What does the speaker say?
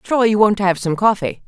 Troy, you want to have some coffee?